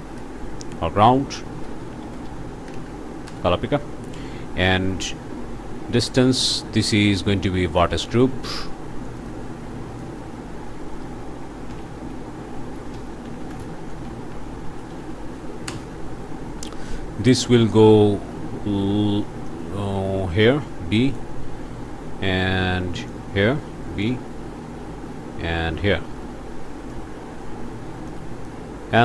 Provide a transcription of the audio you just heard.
or ground, color picker, and distance, this is going to be vertex group. This will go here B, and here B, and here.